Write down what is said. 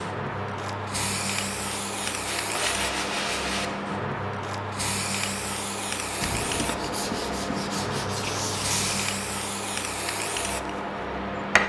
(no speech)